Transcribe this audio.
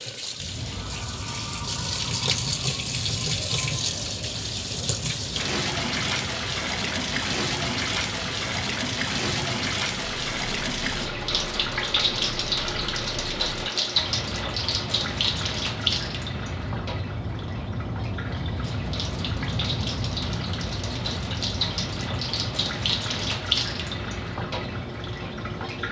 (no speech)